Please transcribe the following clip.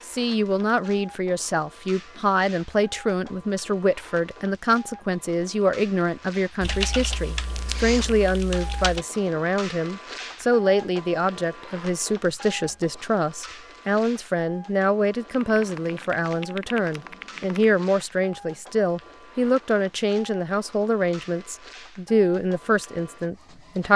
See, you will not read for yourself. You hide and play truant with Mr. Whitford, and the consequence is you are ignorant of your country's history. Strangely unmoved by the scene around him, so lately the object of his superstitious distrust, Alan's friend now waited composedly for Alan's return. And here, more strangely still, he looked on a change in the household arrangements, due, in the first instance,